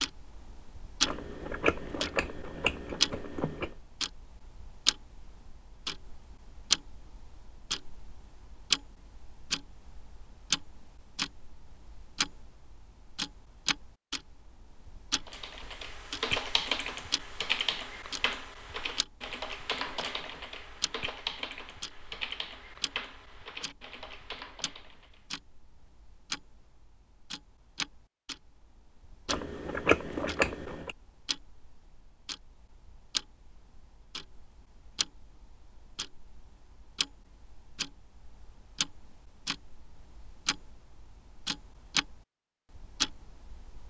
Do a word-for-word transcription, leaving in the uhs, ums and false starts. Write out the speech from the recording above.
(no speech)